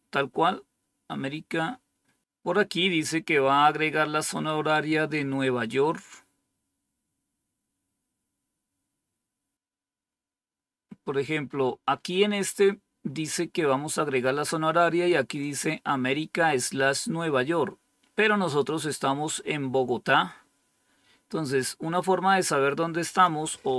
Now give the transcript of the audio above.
tal cual, América. Por aquí dice que va a agregar la zona horaria de Nueva York. Por ejemplo, aquí en este dice que vamos a agregar la zona horaria y aquí dice América/Nueva York. Pero nosotros estamos en Bogotá. Entonces, una forma de saber dónde estamos o